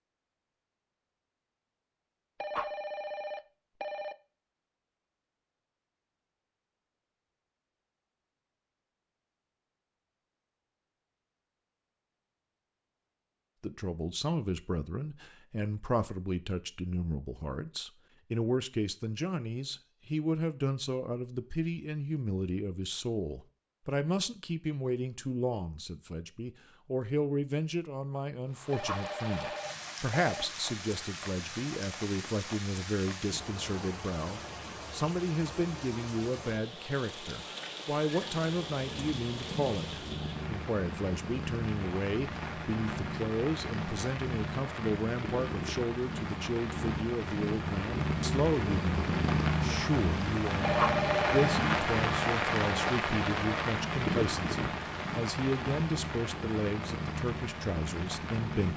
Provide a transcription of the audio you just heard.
that troubled some of his brethren, and profitably touched innumerable hearts. In a worse case than Johnny's, he would have done so out of the pity and humility of his soul. "But I mustn't keep him waiting too long," said Fledgeby, "or he'll revenge it on my unfortunate friend." "Perhaps," suggested Fledgeby, after reflecting with a very disconcerted brow, "somebody has been giving you a bad character." "Why, what time of night do you mean to call it?" inquired Fledgeby, turning away beneath the clothes and presenting a comfortable rampart of shoulder to the chilled figure of the old man. "Slow, you mean. Sure, you are." This he twice or thrice repeated with much complacency, as he again dispersed the legs of the Turkish trousers and bent